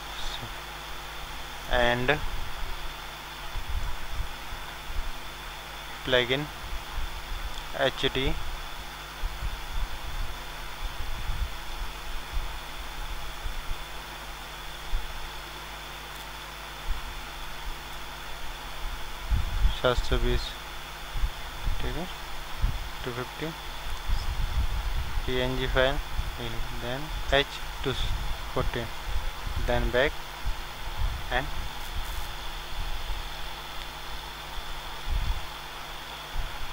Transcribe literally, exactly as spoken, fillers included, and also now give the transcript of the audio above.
and plugin H D सात सौ बीस, ठीक है, to fifty P N G file, then H two fourteen, then back and